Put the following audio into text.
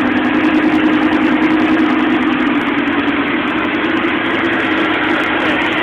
(no speech)